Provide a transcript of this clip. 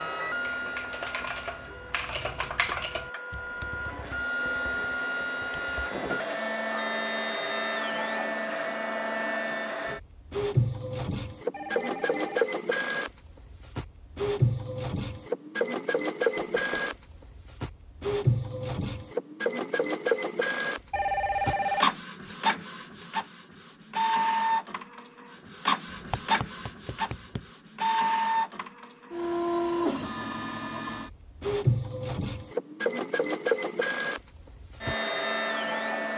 (no speech)